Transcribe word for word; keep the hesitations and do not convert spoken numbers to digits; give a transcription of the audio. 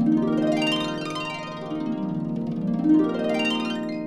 (no speech)